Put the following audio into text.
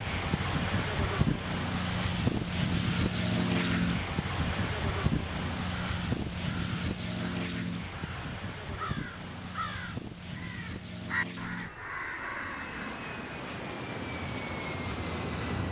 (no speech)